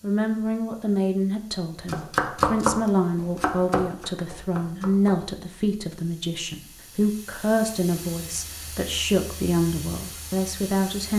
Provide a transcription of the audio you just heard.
Remembering what the maiden had told him, Prince Milan walked boldly up to the throne and knelt at the feet of the magician, who cursed in a voice that shook the underworld. This, without attention,